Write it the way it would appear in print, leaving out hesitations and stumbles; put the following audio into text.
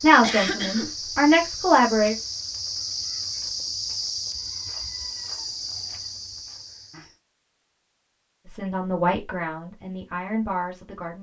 Now, gentlemen, our next collaborator. Listened on the white ground and the iron bars of the garden